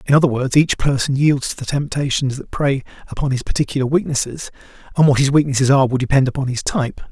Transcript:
In other words, each person yields to the temptations that prey upon his particular weaknesses, and what his weaknesses are will depend upon his type,